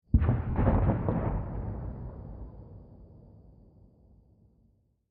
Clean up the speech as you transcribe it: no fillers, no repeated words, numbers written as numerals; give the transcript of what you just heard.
(no speech)